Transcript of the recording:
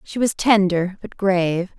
She was tender but grave,